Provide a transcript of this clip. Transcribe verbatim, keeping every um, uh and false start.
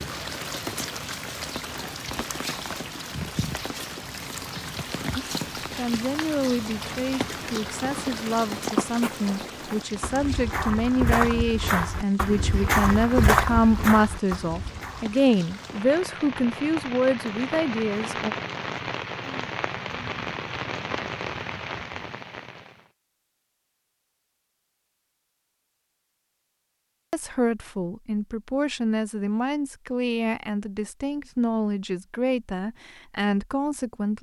Can generally be traced to excessive love for something which is subject to many variations and which we can never become masters of. Again, those who confuse words with ideas or less hurtful in proportion as the mind's clear and distinct knowledge is greater, and consequently